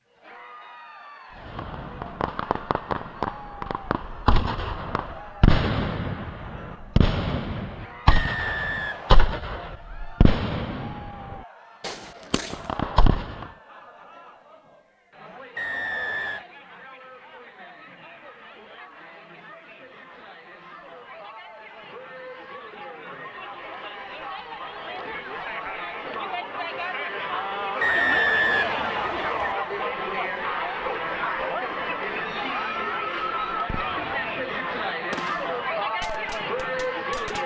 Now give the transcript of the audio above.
(no speech)